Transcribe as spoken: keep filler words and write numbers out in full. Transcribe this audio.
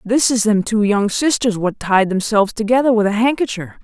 This is them two young sisters what tied themselves together with a handkercher.